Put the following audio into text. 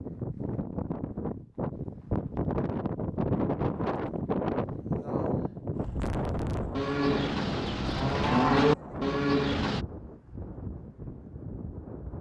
(no speech)